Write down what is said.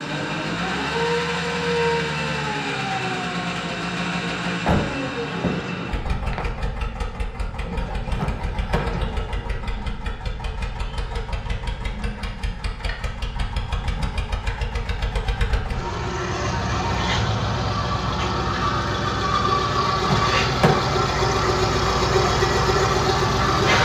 (no speech)